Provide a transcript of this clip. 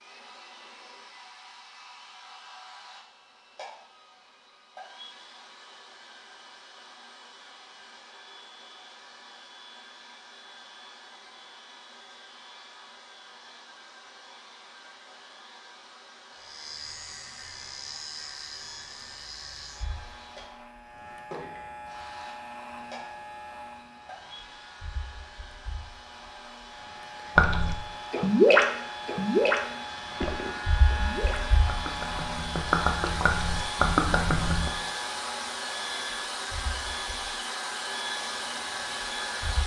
(no speech)